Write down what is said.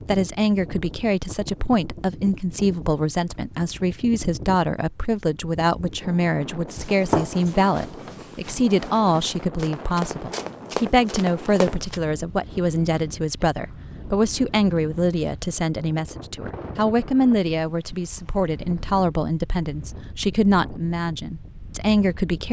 that his anger could be carried to such a point of inconceivable resentment as to refuse his daughter a privilege without which her marriage would scarcely seem valid, exceeded all she could believe possible. He begged to know further particulars of what he was indebted to his brother, but was too angry with Lydia to send any message to her. How Wickham and Lydia were to be supported in tolerable independence she could not imagine. His anger could be